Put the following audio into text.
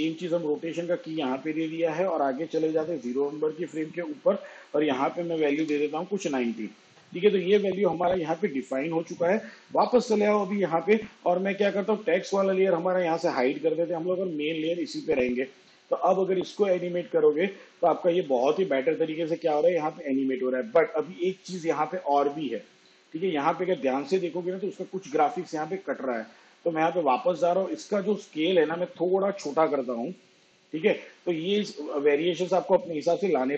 Same चीज़ हम rotation का की यहाँ पे दे दिया है और आगे चले जाते हैं 0 नंबर की फ्रेम के ऊपर और यहाँ पे मैं वैल्यू दे देता हूँ कुछ 90। ठीक है, तो ये वैल्यू हमारा यहाँ पे डिफाइन हो चुका है। वापस चले आओ अभी यहाँ पे और मैं क्या करता हूँ, टेक्स्ट वाला लेयर हमारा यहाँ से हाइड कर देते हैं हम लोग और मेन लेयर इसी पे रहेंगे। तो अब अगर इसको एनिमेट करोगे तो आपका ये बहुत ही बेटर तरीके से क्या हो रहा है, यहाँ पे एनिमेट हो रहा है। बट अभी एक चीज यहाँ पे और भी है। ठीक है, यहाँ पे अगर ध्यान से देखोगे ना तो उसका कुछ ग्राफिक्स यहाँ पे कट रहा है। तो मैं यहाँ पे वापस जा रहा हूँ, इसका जो स्केल है ना मैं थोड़ा छोटा करता हूँ। ठीक है, तो ये वेरिएशंस आपको अपने हिसाब से लाने